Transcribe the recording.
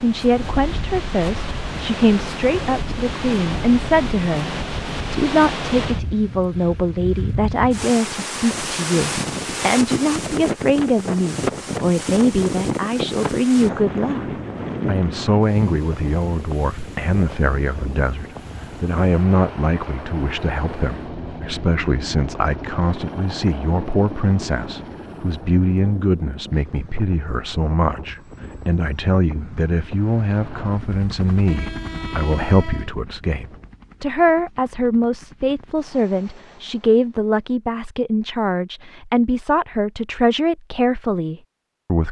When she had quenched her thirst, she came straight up to the Queen, and said to her, "Do not take it evil, noble lady, that I dare to speak to you, and do not be afraid of me, for it may be that I shall bring you good luck." "I am so angry with the Yellow Dwarf and the Fairy of the Desert that I am not likely to wish to help them, especially since I constantly see your poor princess, whose beauty and goodness make me pity her so much. And I tell you that if you will have confidence in me, I will help you to escape." To her, as her most faithful servant, she gave the lucky basket in charge, and besought her to treasure it carefully. With